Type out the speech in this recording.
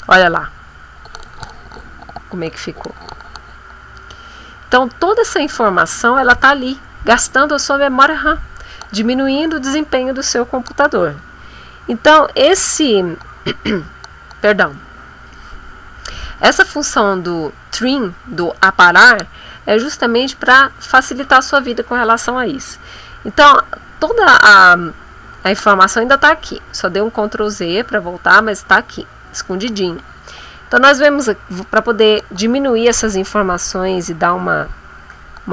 Olha lá como é que ficou. Então, toda essa informação, ela está ali, gastando a sua memória RAM, diminuindo o desempenho do seu computador. Então, essa função do trim, do aparar, é justamente para facilitar a sua vida com relação a isso. Então, toda a informação ainda está aqui. Só dei um Ctrl Z para voltar, mas está aqui, escondidinho. Então, nós vemos, para poder diminuir essas informações e dar uma